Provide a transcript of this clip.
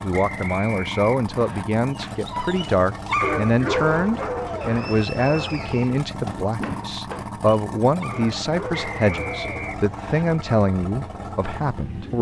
We walked a mile or so until it began to get pretty dark, and then turned, and it was as we came into the blackness of one of these cypress hedges that the thing I'm telling you of happened.